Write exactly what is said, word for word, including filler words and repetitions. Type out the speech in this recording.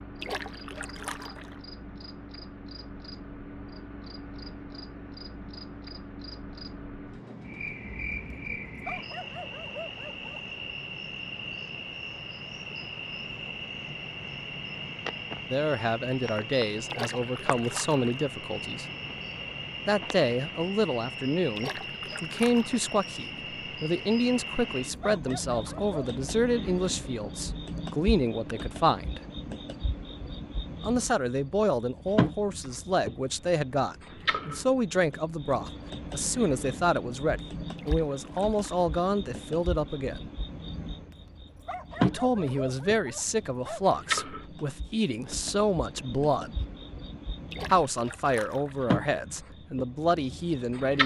There have ended our days, as overcome with so many difficulties. That day, a little after noon, we came to Squakeag, where the Indians quickly spread themselves over the deserted English fields, gleaning what they could find. On the Saturday, they boiled an old horse's leg which they had got, and so we drank of the broth as soon as they thought it was ready, and when it was almost all gone, they filled it up again. He told me he was very sick of a flux, with eating so much blood. House on fire over our heads, and the bloody heathen ready